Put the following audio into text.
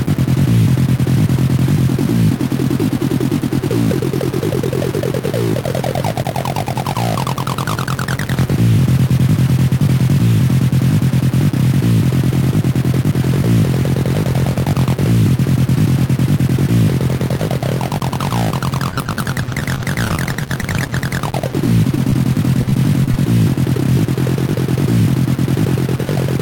(no speech)